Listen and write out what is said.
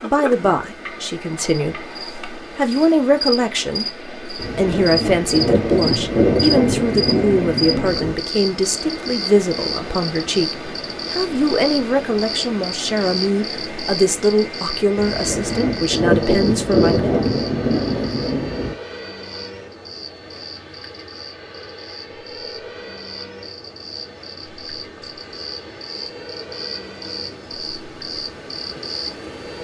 By the by, she continued, have you any recollection? And here I fancied that a blush, even through the gloom of the apartment, became distinctly visible upon her cheek. Have you any recollection, mon cher ami, of this little ocular assistant which now depends for my neck?